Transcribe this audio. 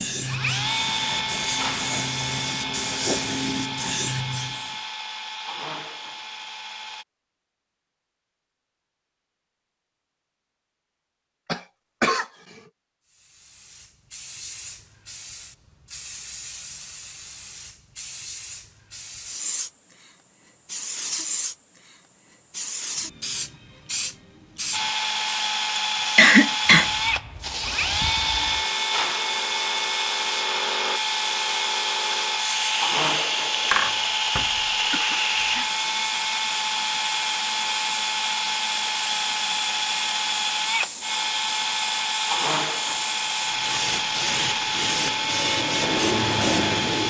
(no speech)